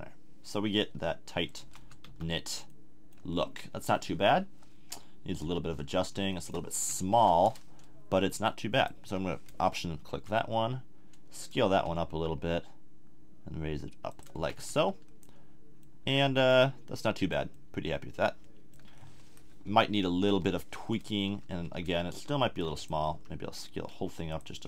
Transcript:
So we get that tight knit look. That's not too bad. Needs a little bit of adjusting. It's a little bit small, but it's not too bad. So I'm going to option click that one, scale that one up a little bit, and raise it up like so. And that's not too bad. Pretty happy with that. Might need a little bit of tweaking, and again, it still might be a little small. Maybe I'll scale the whole thing up just